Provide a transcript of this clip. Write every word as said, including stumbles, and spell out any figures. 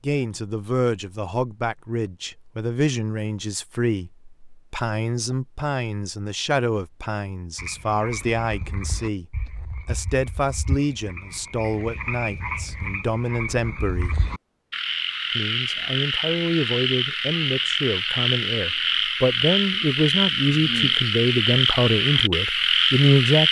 Gain to the verge of the hogback ridge, where the vision range is free. Pines and pines and the shadow of pines as far as the eye can see. A steadfast legion of stalwart knights in dominant empery. Means I entirely avoided any mixture of common air, but then it was not easy to convey the gunpowder into it in the exact